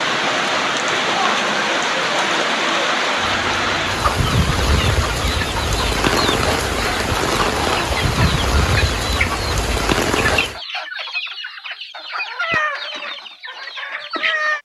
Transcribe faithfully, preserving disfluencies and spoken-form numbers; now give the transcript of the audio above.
(no speech)